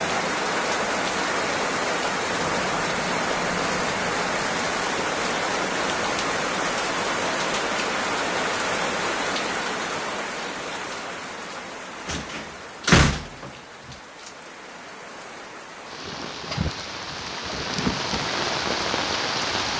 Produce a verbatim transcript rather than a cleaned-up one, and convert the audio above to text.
(no speech)